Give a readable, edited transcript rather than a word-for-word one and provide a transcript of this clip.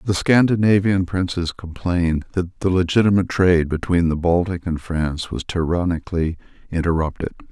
The Scandinavian princes complained that the legitimate trade between the Baltic and France was tyrannically interrupted.